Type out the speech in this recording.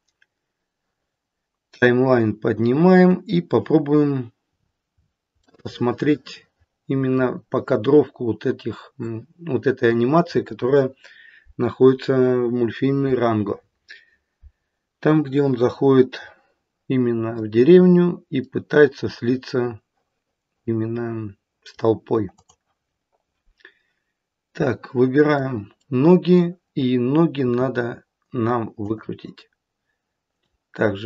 Таймлайн поднимаем и попробуем посмотреть именно покадровку вот этой анимации, которая находится в мультфильме Ранго. Там, где он заходит именно в деревню и пытается слиться именно с толпой. Так, выбираем ноги, и ноги надо нам выкрутить. Также